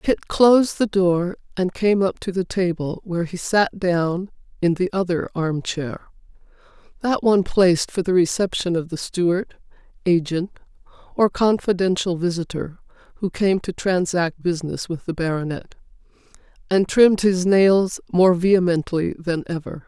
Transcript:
Pitt closed the door and came up to the table, where he sat down in the other armchair, that one placed for the reception of the steward, agent, or confidential visitor who came to transact business with the baronet, and trimmed his nails more vehemently than ever.